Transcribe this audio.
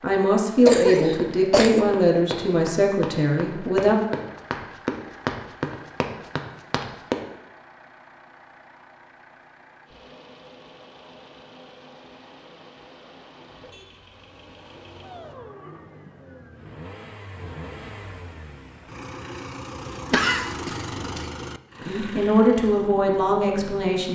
I must feel able to dictate my letters to my secretary without in order to avoid long explanations